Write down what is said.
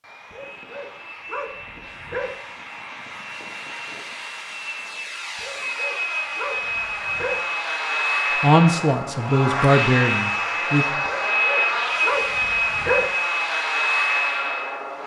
Onslaughts of those barbarians with